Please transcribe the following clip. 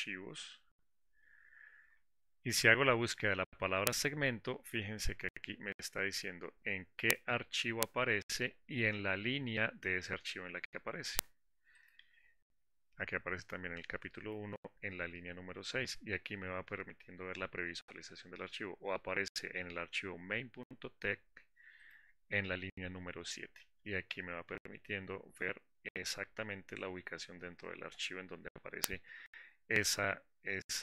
archivos. Y si hago la búsqueda de la palabra segmento, fíjense que aquí me está diciendo en qué archivo aparece y en la línea de ese archivo en la que aparece. Aquí aparece también en el capítulo 1 en la línea número 6 y aquí me va permitiendo ver la previsualización del archivo, o aparece en el archivo main.txt en la línea número 7 y aquí me va permitiendo ver exactamente la ubicación dentro del archivo en donde aparece esa